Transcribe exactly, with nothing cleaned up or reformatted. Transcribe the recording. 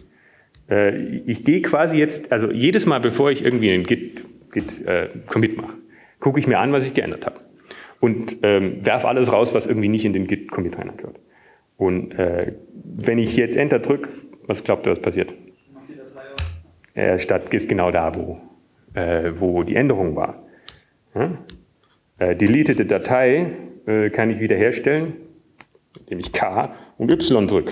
Äh, ich gehe quasi jetzt, also jedes Mal, bevor ich irgendwie einen Git, Git äh, Commit mache, gucke ich mir an, was ich geändert habe. Und ähm, werfe alles raus, was irgendwie nicht in den Git Commit reingehört. Und äh, wenn ich jetzt Enter drücke, was glaubt ihr, was passiert? Macht die Datei auf? Äh, statt ist genau da, wo, äh, wo die Änderung war. Ja? Äh, deletete Datei äh, kann ich wiederherstellen, indem ich K und Y drücke.